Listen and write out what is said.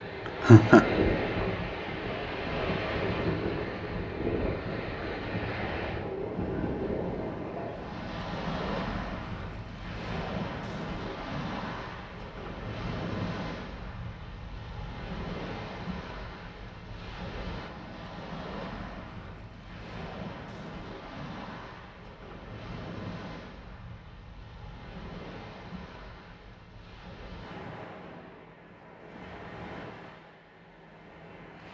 (no speech)